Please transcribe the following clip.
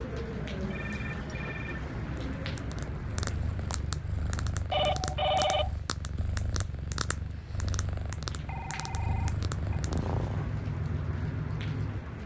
(no speech)